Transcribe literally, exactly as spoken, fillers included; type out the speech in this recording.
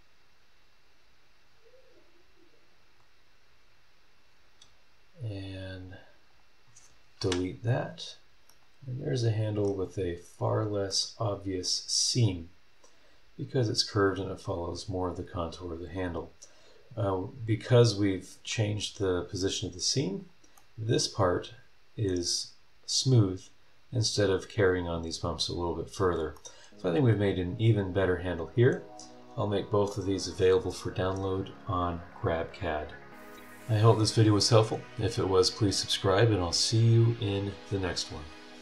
And delete that. And there's a handle with a far less obvious seam because it's curved and it follows more of the contour of the handle. Uh, because we've changed the position of the seam, this part is smooth instead of carrying on these bumps a little bit further. So I think we've made an even better handle here. I'll make both of these available for download on GrabCAD. I hope this video was helpful. If it was, please subscribe and I'll see you in the next one.